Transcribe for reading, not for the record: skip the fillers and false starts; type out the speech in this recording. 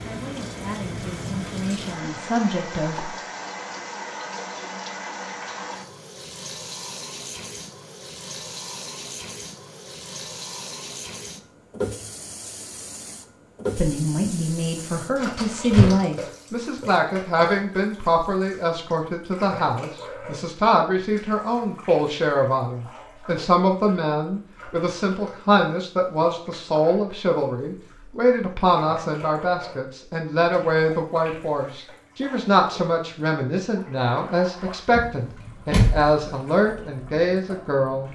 What is adding to this information on the subject of might be made for her to city life. Mrs. Blackett having been properly escorted to the house, Mrs. Todd received her own full share of honor, and some of the men, with a simple kindness that was the soul of chivalry, waited upon us and our baskets, and led away the white horse. She was not so much reminiscent now as expectant, and as alert and gay as a girl.